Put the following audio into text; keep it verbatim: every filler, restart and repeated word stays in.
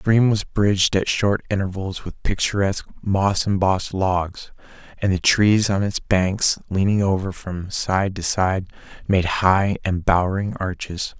stream was bridged at short intervals with picturesque moss-embossed logs, and the trees on its banks, leaning over from side to side, made high and bowering arches.